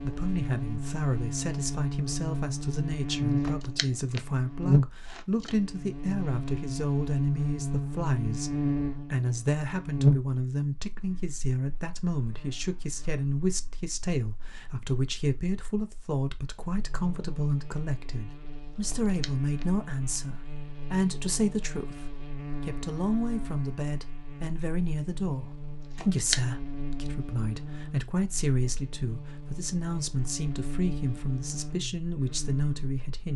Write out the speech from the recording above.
The pony, having thoroughly satisfied himself as to the nature and properties of the fireplug, looked into the air after his old enemies, the flies, and as there happened to be one of them tickling his ear at that moment, he shook his head and whisked his tail, after which he appeared full of thought but quite comfortable and collected. Mr. Abel made no answer, and, to say the truth, kept a long way from the bed and very near the door. "Thank you, sir," Kit replied, and quite seriously too, for this announcement seemed to free him from the suspicion which the notary had hinted.